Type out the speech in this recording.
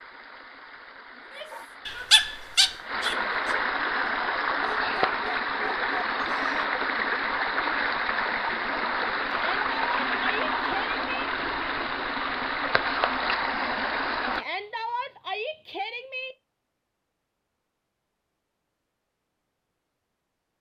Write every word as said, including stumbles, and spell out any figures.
(no speech)